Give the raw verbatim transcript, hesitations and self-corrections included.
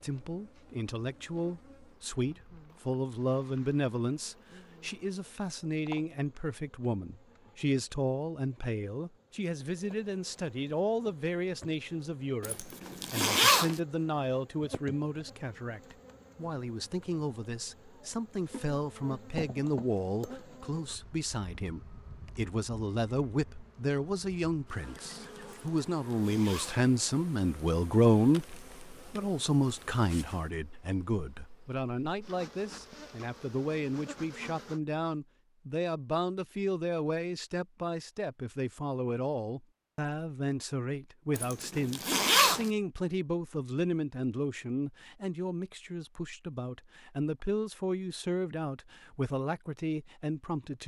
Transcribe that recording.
Simple, intellectual, sweet, full of love and benevolence, she is a fascinating and perfect woman. She is tall and pale. She has visited and studied all the various nations of Europe and has ascended the Nile to its remotest cataract. While he was thinking over this, something fell from a peg in the wall close beside him. It was a leather whip. There was a young prince who was not only most handsome and well-grown, but also most kind-hearted and good. But on a night like this, and after the way in which we've shot them down, they are bound to feel their way step by step if they follow it all. Salve and cerate without stint, singing plenty both of liniment and lotion, and your mixtures pushed about, and the pills for you served out with alacrity and promptitude.